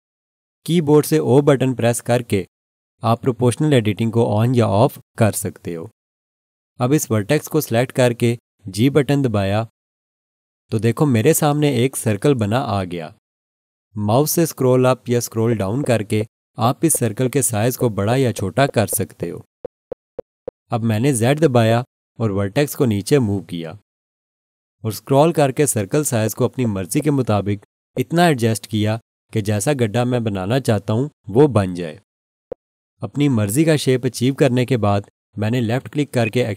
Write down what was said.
Keyboard से O button press करके आप प्रोपोर्शनल एडिटिंग को ऑन या ऑफ कर सकते हो। अब इस वर्टेक्स को सिलेक्ट करके G बटन दबाया तो देखो मेरे सामने एक सर्कल बना आ गया। माउस से स्क्रॉल अप या स्क्रॉल डाउन करके आप इस सर्कल के साइज को बड़ा या छोटा कर सकते हो। अब मैंने Z दबाया और वर्टेक्स को नीचे मूव किया और स्क्रॉल करके सर्कल साइज को अपनी मर्जी के मुताबिक इतना एडजस्ट किया कि जैसा गड्ढा मैं बनाना चाहता हूँ वो बन जाए। अपनी मर्जी का शेप अचीव करने के बाद मैंने लेफ्ट क्लिक करके